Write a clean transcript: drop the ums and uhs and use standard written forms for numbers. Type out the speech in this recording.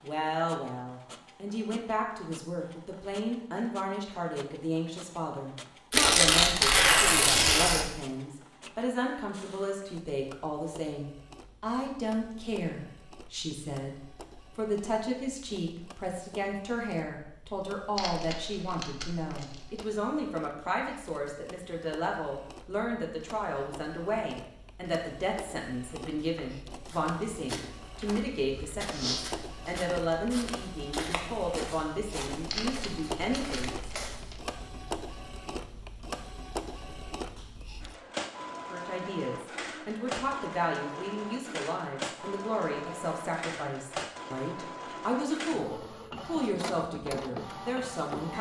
Well, well. And he went back to his work with the plain, unvarnished heartache of the anxious father. Not romantic as lover's pangs, but as uncomfortable as toothache all the same. I don't care, she said, for the touch of his cheek pressed against her hair told her all that she wanted to know. It was only from a private source that Mr. de Level learned that the trial was underway, and that the death sentence had been given, von Bissing, to mitigate the sentence, and at 11 in the evening he was told that von Bissing refused to do anything. Ideas, and were taught the value of leading useful lives and the glory of self-sacrifice. Right? I was a fool. Pull yourself together. There's someone